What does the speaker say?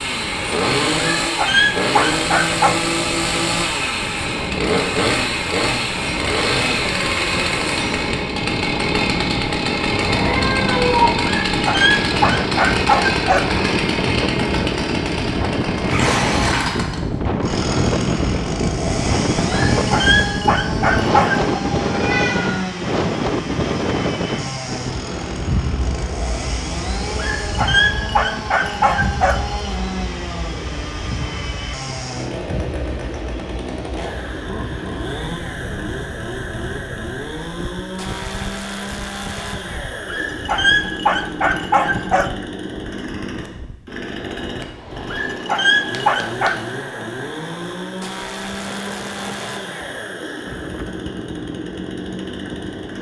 (no speech)